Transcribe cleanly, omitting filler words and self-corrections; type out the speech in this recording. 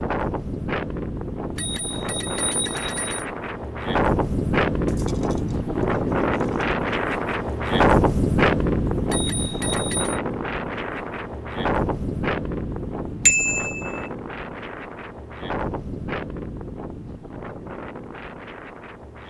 (no speech)